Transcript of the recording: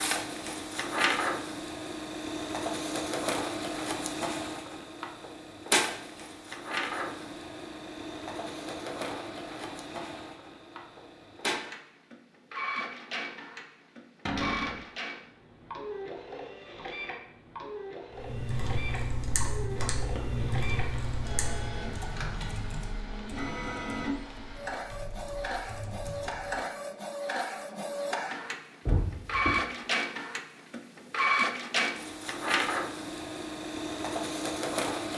(no speech)